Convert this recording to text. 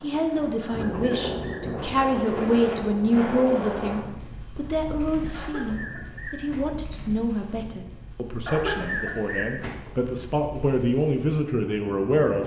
He held no defined wish to carry her away to a new home with him, but there arose a feeling that he wanted to know her better. Perception beforehand, but the spot where the only visitor they were aware of